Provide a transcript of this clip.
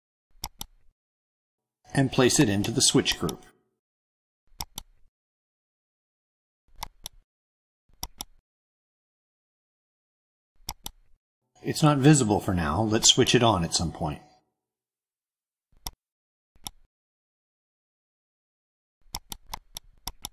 and place it into the switch group. It's not visible for now. Let's switch it on at some point.